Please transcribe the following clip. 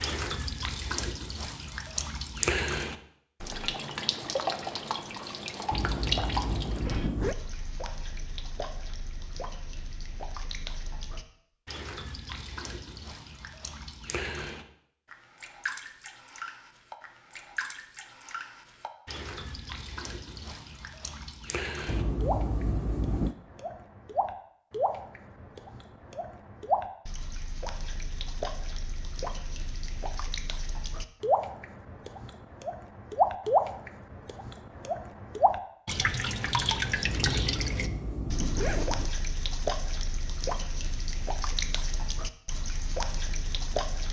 (no speech)